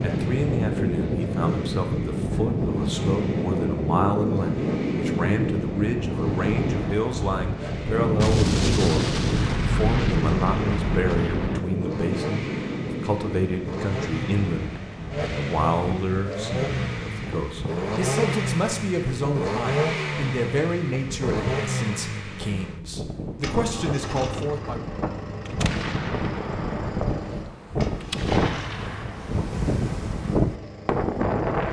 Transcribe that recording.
At 3 in the afternoon, he found himself at the foot of a slope more than a mile in length, which ran to the ridge of a range of hills lying parallel with the shore, forming a monotonous barrier between the basin of cultivated country inland and the wilder sea of the coast. His subjects must be of his own kind, in their very nature and essence, kings. The question is called forth by...